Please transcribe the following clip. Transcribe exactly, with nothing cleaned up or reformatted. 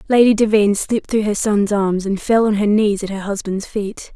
Lady Devane slipped through her son's arms and fell on her knees at her husband's feet.